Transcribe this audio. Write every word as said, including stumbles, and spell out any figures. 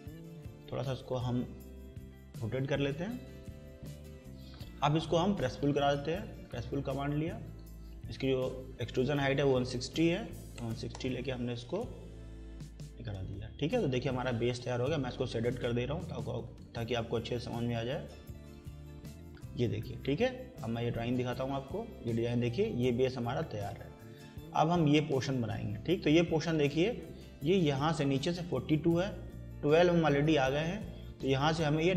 थोड़ा सा इसको हम रोटेट कर लेते हैं। अब इसको हम प्रेस पुल करा देते हैं। प्रेस पुल कमांड लिया, इसकी जो एक्सट्रूजन हाइट है वो वन सिक्सटी है, तो वन सिक्सटी लेके हमने इसको करा दिया। ठीक है, तो देखिए हमारा बेस तैयार हो गया। मैं इसको सेडेट कर दे रहा हूँ ताकि आपको अच्छे से समझ में आ जाए। ये देखिए, ठीक है, अब मैं ये ड्राइंग दिखाता हूँ आपको। ये डिज़ाइन देखिए, ये बेस हमारा तैयार है। अब हम ये पोर्शन बनाएंगे। ठीक, तो ये पोर्शन देखिए, ये यहाँ से नीचे से फोर्टी टू है, ट्वेल्व हम ऑलरेडी आ गए हैं, तो यहाँ से हमें ये